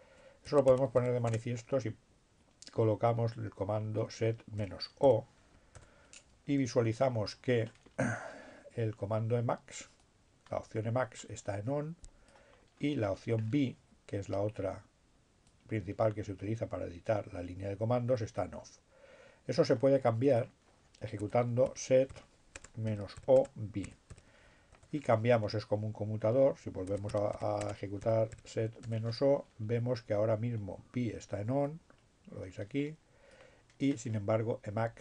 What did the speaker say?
Eso lo podemos poner de manifiesto si colocamos el comando set -o y visualizamos que el comando Emacs, la opción Emacs está en on, y la opción B, que es la otra principal que se utiliza para editar la línea de comandos, está en off. Eso se puede cambiar ejecutando set -o B. Y cambiamos, es como un conmutador. Si volvemos a ejecutar set -o, vemos que ahora mismo B está en on, lo veis aquí, y sin embargo Emacs